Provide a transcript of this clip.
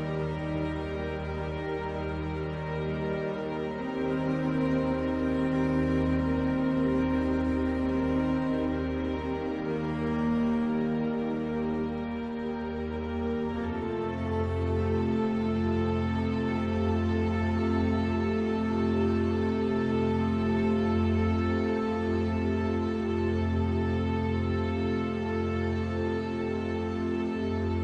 (no speech)